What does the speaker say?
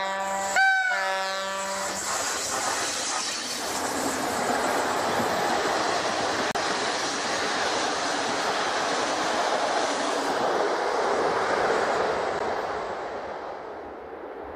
(no speech)